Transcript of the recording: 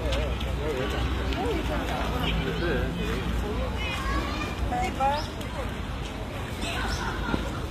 (no speech)